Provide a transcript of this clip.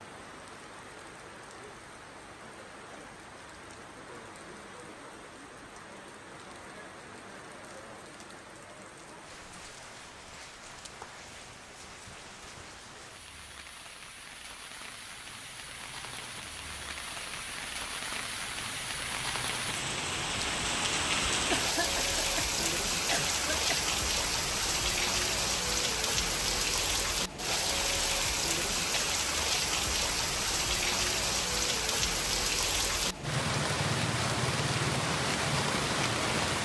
(no speech)